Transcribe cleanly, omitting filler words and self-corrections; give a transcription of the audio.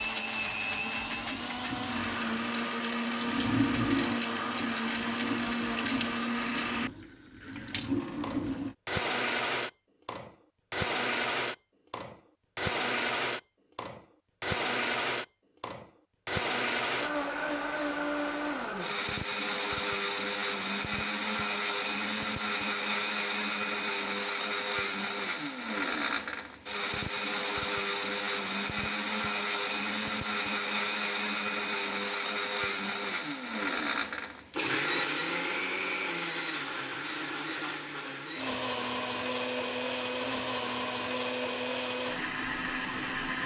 (no speech)